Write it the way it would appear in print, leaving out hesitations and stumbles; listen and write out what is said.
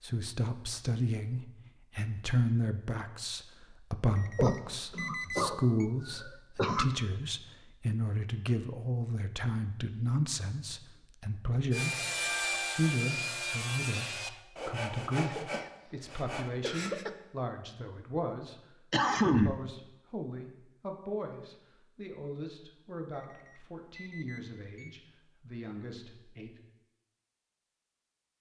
to stop studying and turn their backs upon books, schools, and teachers in order to give all their time to nonsense and pleasure, sooner or later come to grief. Its population, large though it was composed wholly of boys. The oldest were about 14 years of age, the youngest 8.